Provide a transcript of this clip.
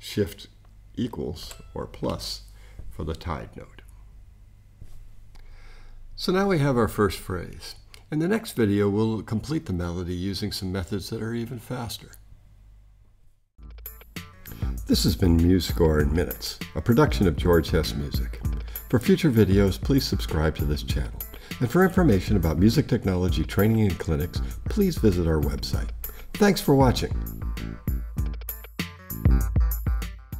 shift equals or plus for the tied node. So now we have our first phrase. In the next video, we'll complete the melody using some methods that are even faster. This has been MuseScore in Minutes, a production of George Hess Music. For future videos, please subscribe to this channel. And for information about music technology training and clinics, please visit our website. Thanks for watching.